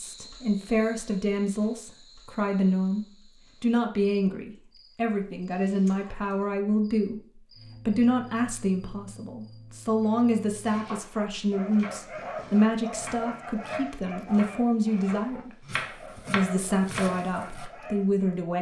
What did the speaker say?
and fairest of damsels, cried the gnome, do not be angry. Everything that is in my power I will do, but do not ask the impossible. So long as the sap is fresh in the roots, the magic stuff could keep them in the forms you desired. As the sap dried up, they withered away.